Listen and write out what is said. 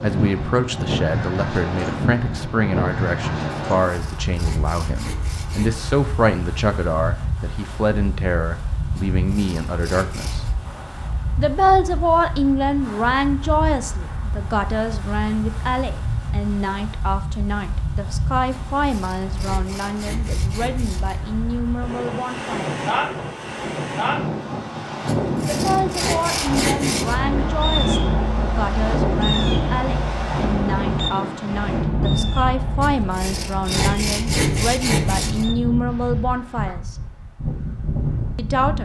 As we approached the shed, the leopard made a frantic spring in our direction as far as the chain would allow him, and this so frightened the Chukadar that he fled in terror, leaving me in utter darkness. The bells of all England rang joyously, the gutters rang with allay, and night after night, the sky 5 miles round London was reddened by innumerable bonfires. The bells of all England rang joyously, the gutters rang with allay, and night after night, the sky 5 miles round London was reddened by innumerable bonfires. The doubter